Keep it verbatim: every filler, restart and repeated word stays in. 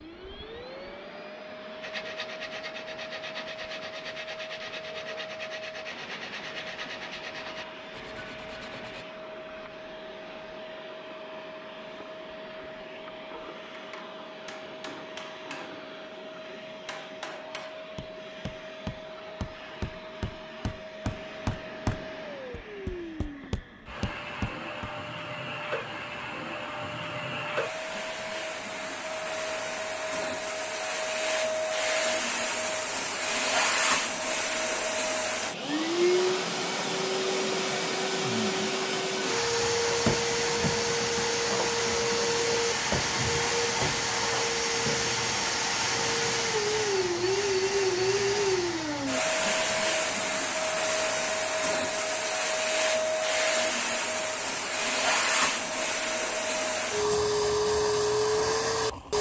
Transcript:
(no speech)